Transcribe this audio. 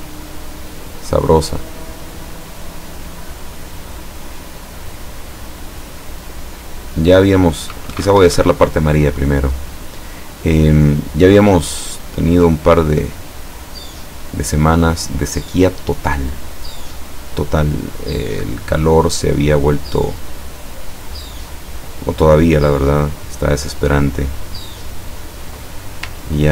sabrosa. Ya habíamos, quizá voy a hacer la parte amarilla primero. Ya habíamos tenido un par de semanas de sequía total. El calor se había vuelto, o todavía la verdad, está desesperante.